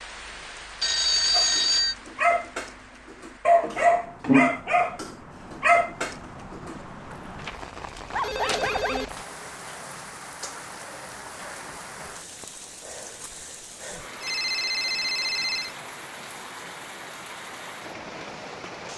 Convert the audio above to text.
(no speech)